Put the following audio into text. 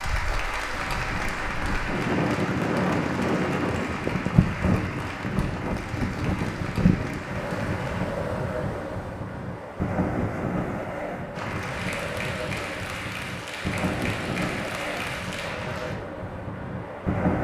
(no speech)